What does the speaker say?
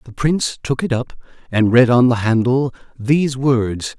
The prince took it up and read on the handle these words,